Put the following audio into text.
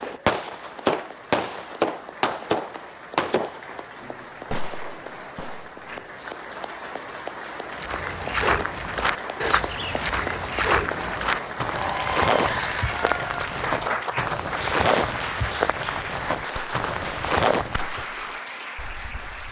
(no speech)